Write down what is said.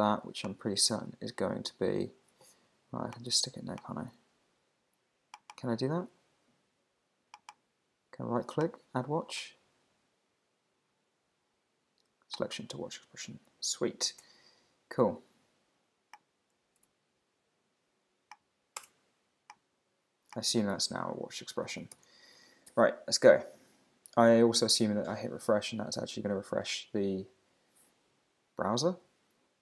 that, which I'm pretty certain is going to be, well, I can just stick it in there, can't I? Can I do that? Can I right click, add watch? Selection to watch expression. Sweet. Cool. I assume that's now a watch expression. Right, let's go. I also assume that I hit refresh and that's actually going to refresh the browser.